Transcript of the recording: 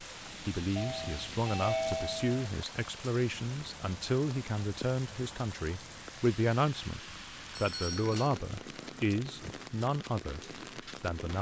He believes he is strong enough to pursue his explorations until he can return to his country with the announcement that the Lualaba is none other than the